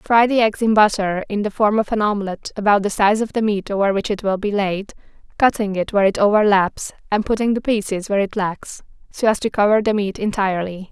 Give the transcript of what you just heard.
Fry the eggs in butter in the form of an omelette about the size of the meat over which it will be laid, cutting it where it overlaps and putting the pieces where it lacks, so as to cover the meat entirely.